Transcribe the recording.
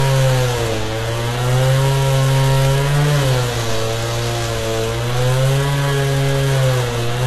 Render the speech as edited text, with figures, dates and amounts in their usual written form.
(no speech)